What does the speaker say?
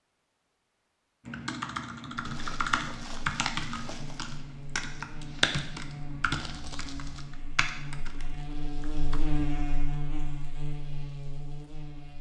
(no speech)